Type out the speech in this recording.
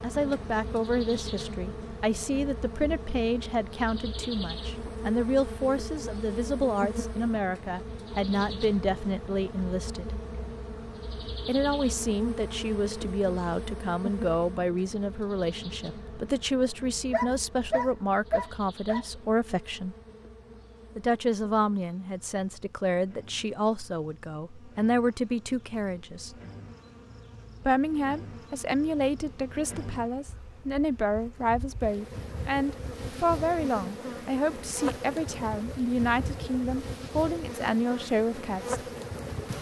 As I look back over this history, I see that the printed page had counted too much, and the real forces of the visible arts in America had not been definitely enlisted. It had always seemed that she was to be allowed to come and go by reason of her relationship, but that she was to receive no special mark of confidence or affection. The Duchess of Omnium had since declared that she also would go, and there were to be 2 carriages. Birmingham has emulated the Crystal Palace, and Edinburgh rivals both, and, for very long, I hope to see every town in the United Kingdom holding its annual show of cats.